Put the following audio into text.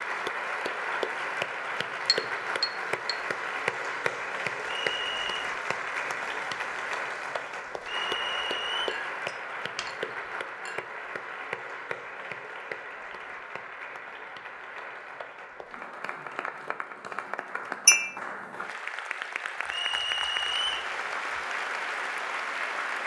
(no speech)